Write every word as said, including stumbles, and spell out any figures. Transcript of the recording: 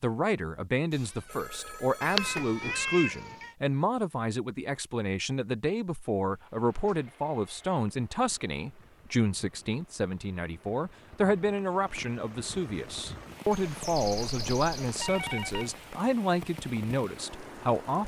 The writer abandons the first, or absolute exclusion, and modifies it with the explanation that the day before a reported fall of stones in Tuscany, June sixteenth, seventeen ninety-four, there had been an eruption of Vesuvius. Reported falls of gelatinous substances, I'd like it to be noticed how often